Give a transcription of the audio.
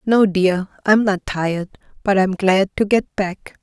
No dear, I'm not tired, but I'm glad to get back.